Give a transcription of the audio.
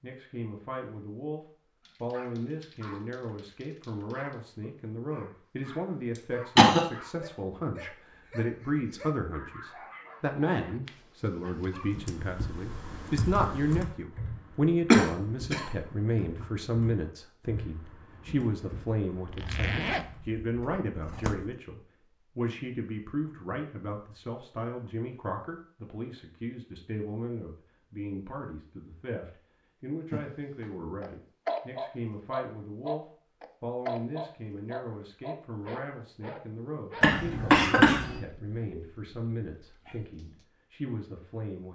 Next came a fight with a wolf. Following this came a narrow escape from a rattlesnake in the road. It is one of the effects of a successful hunch that it breeds other hunches. "That man," said Lord Wisbeach impassively, "is not your nephew." When he had gone, Mrs. Pett remained for some minutes, thinking. She was aflame with excitement. She had been right about Jerry Mitchell. Was she to be proved right about the self-styled Jimmy Crocker? The police accused the stablemen of being parties to the theft, in which I think they were right. Next came a fight with a wolf. Following this came a narrow escape from a rattlesnake in the road. Mrs. Pett remained for some minutes, thinking. She was aflame with